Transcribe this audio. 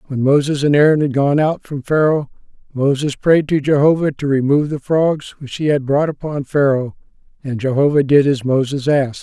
When Moses and Aaron had gone out from Pharaoh, Moses prayed to Jehovah to remove the frogs which he had brought upon Pharaoh, and Jehovah did as Moses asked.